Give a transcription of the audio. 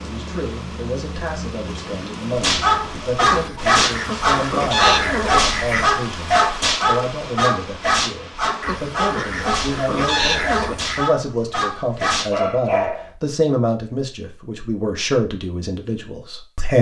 It is true, there was a tacit understanding among us that the second chapter was found by all occasions, though I don't remember that for sure. But further than this, we had no choice, unless it was to accomplish as a body the same amount of mischief which we were sure to do as individuals.